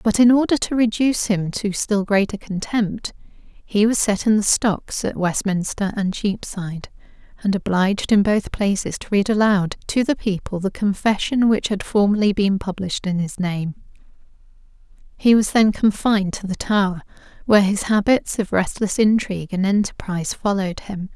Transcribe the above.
But in order to reduce him to still greater contempt, he was set in the stocks at Westminster and Cheapside, and obliged in both places to read aloud to the people the confession which had formerly been published in his name. He was then confined to the Tower, where his habits of restless intrigue and enterprise followed him,